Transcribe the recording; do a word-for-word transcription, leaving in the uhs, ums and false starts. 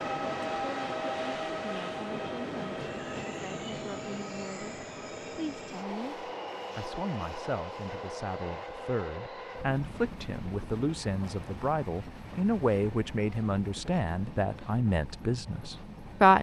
I swung myself into the saddle of the third, and flicked him with the loose ends of the bridle in a way which made him understand that I meant business. Right.